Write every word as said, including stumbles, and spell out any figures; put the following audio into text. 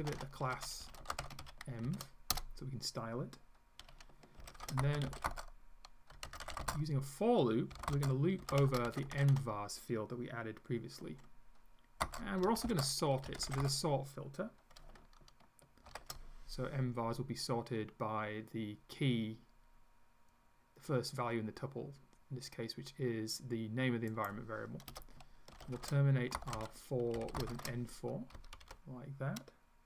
give it a class env so we can style it. And then using a for loop, we're going to loop over the envvars field that we added previously. And we're also going to sort it. So there's a sort filter. So envvars will be sorted by the key, the first value in the tuple, in this case, which is the name of the environment variable. We'll terminate our for with an end for, like that.